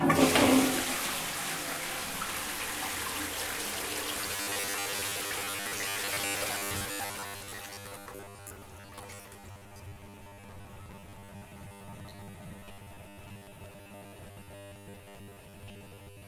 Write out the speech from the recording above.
(no speech)